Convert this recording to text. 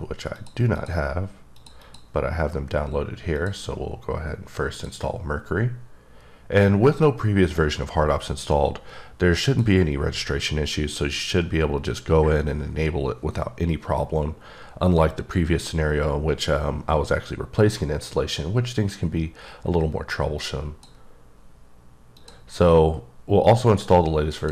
which I do not have, but I have them downloaded here. So we'll go ahead and first install Mercury. And with no previous version of HardOps installed, there shouldn't be any registration issues, so you should be able to just go in and enable it without any problem, unlike the previous scenario in which I was actually replacing an installation, which things can be a little more troublesome. So we'll also install the latest version